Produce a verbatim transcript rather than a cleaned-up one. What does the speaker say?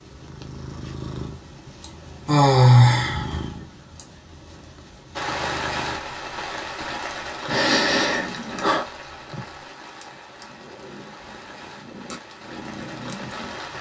(no speech)